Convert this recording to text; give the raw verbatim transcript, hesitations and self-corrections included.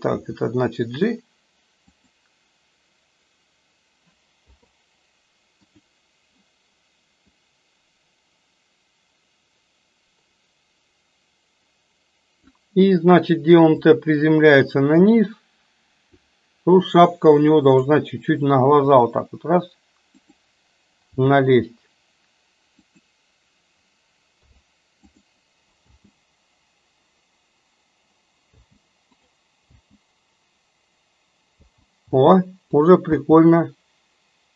Так, это значит G. И значит, где он-то приземляется на низ, то шапка у него должна чуть-чуть на глаза вот так вот раз налезть. О, уже прикольно.